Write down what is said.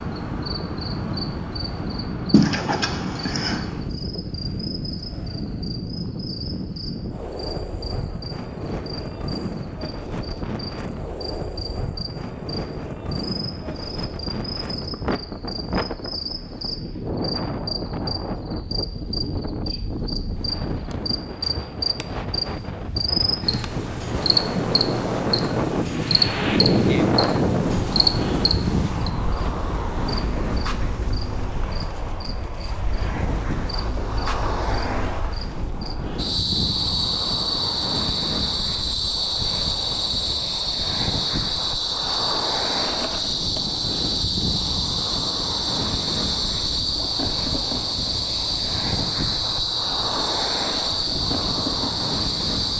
(no speech)